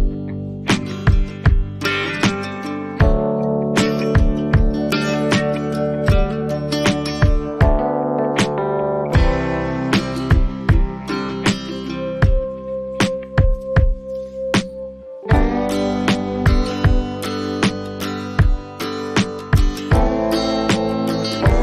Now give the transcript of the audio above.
(no speech)